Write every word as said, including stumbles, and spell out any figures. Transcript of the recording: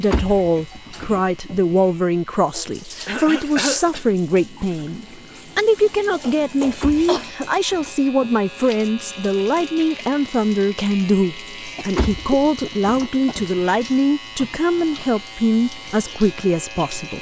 at all," cried the wolverine crossly, for it was suffering great pain. "And if you cannot get me free, I shall see what my friends, the lightning and thunder, can do." And he called loudly to the lightning to come and help him as quickly as possible.